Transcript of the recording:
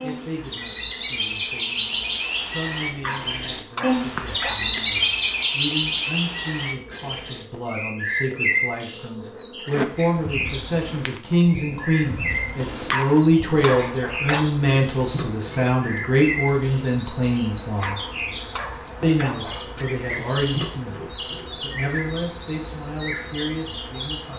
Yet they did not succeed in saving all. Suddenly the internet broke into surrender, leaving unseemly clots of blood on the sacred flagstones where formerly processions of kings and queens had slowly trailed their ermine mantles to the sound of great organs and plain song. They know, for they have already seen it. But nevertheless they smile a serious, dignified